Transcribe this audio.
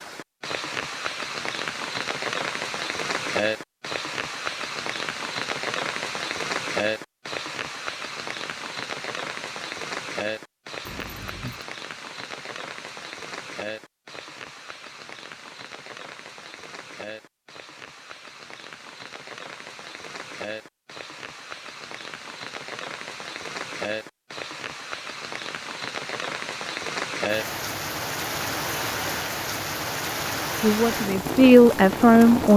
What do they feel at home?